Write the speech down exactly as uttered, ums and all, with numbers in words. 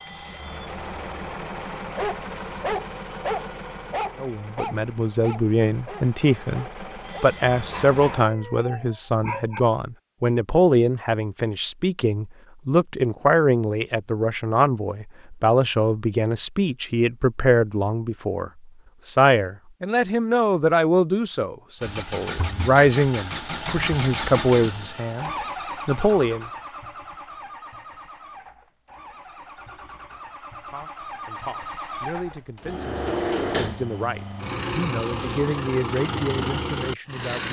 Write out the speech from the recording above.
No one but Mademoiselle Bourienne and Tikhon, but asked several times whether his son had gone. When Napoleon, having finished speaking, looked inquiringly at the Russian envoy, Balashov began a speech he had prepared long before. "Sire, and let him know that I will do so," said Napoleon, rising and pushing his cup away with his hand. Napoleon talked and talked, merely to convince himself that he was in the right. You know, in the beginning we had great deal of information about